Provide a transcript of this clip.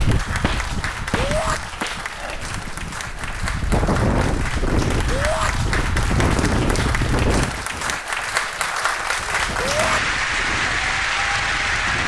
(no speech)